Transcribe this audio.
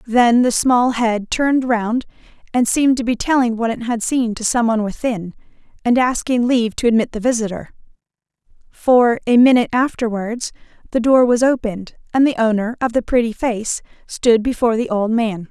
Then the small head turned round and seemed to be telling what it had seen to someone within, and asking leave to admit the visitor. For a minute afterwards, the door was opened, and the owner of the pretty face stood before the old man.